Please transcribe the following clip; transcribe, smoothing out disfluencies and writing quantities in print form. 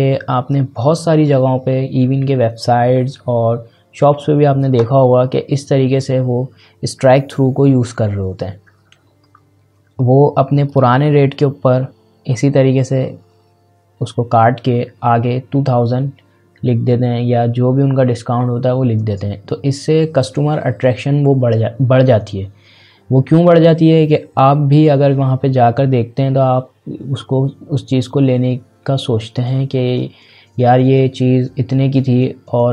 आपने बहुत सारी जगहों पे इवन के वेबसाइट्स और शॉप्स पे भी आपने देखा होगा कि इस तरीके से वो स्ट्राइक थ्रू को यूज़ कर रहे होते हैं। वो अपने पुराने रेट के ऊपर इसी तरीके से उसको काट के आगे 2000 लिख देते हैं या जो भी उनका डिस्काउंट होता है वो लिख देते हैं। तो इससे कस्टमर अट्रैक्शन वो बढ़ जाती है। वो क्यों बढ़ जाती है कि आप भी अगर वहाँ पे जाकर देखते हैं तो आप उसको उस चीज़ को लेने का सोचते हैं कि यार ये चीज़ इतने की थी और